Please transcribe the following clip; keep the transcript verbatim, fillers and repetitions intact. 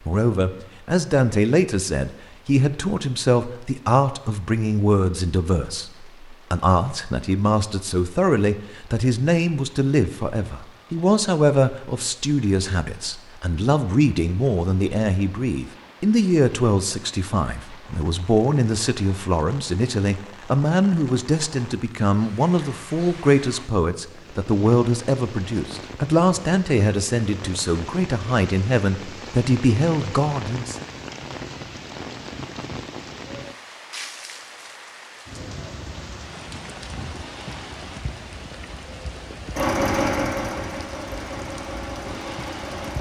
Moreover, as Dante later said, he had taught himself the art of bringing words into verse, an art that he mastered so thoroughly that his name was to live forever. He was, however, of studious habits, and loved reading more than the air he breathed. In the year twelve sixty-five, there was born in the city of Florence, in Italy, a man who was destined to become one of the four greatest poets that the world has ever produced. At last Dante had ascended to so great a height in heaven that he beheld God himself.